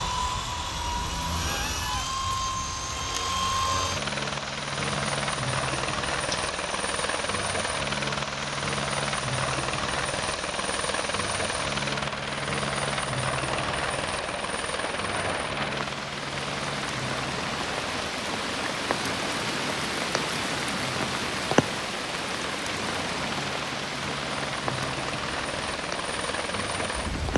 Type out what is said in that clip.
(no speech)